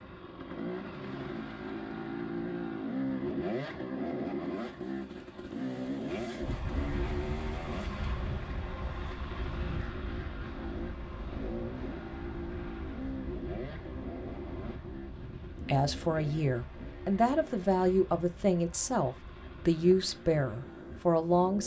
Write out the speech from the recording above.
As for a year, and that of the value of a thing itself, the use bearer, for a long